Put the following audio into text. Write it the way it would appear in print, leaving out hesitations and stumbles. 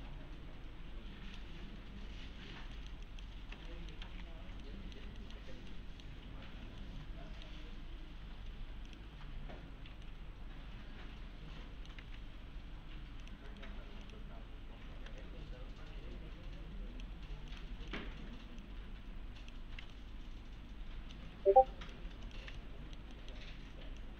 (no speech)